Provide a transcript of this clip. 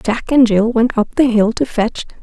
Jack and Jill went up the hill to fetch